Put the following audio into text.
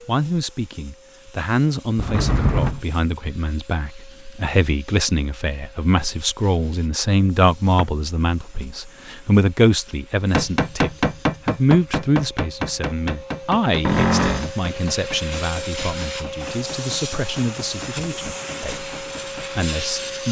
While he was speaking, the hands on the face of the clock behind the great man's back, a heavy, glistening affair of massive scrolls in the same dark marble as the mantelpiece, and with a ghostly, evanescent tick, had moved through the space of 7 minutes. I extend my conception of our departmental duties to the suppression of the secret agent. Unless